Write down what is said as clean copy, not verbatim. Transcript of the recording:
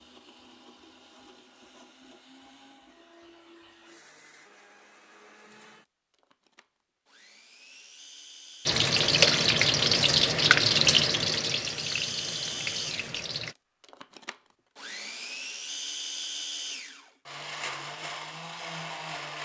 (no speech)